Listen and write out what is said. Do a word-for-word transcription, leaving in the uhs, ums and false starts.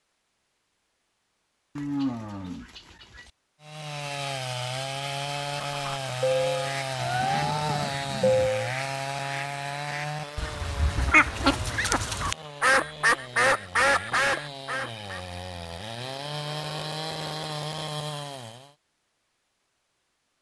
(no speech)